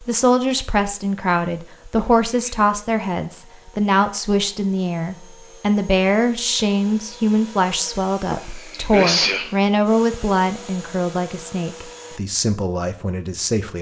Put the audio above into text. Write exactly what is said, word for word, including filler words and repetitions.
The soldiers pressed and crowded, the horses tossed their heads, the knout swished in the air, and the bare, shamed human flesh swelled up, tore, ran over with blood, and curled like a snake. The simple life, when it is safely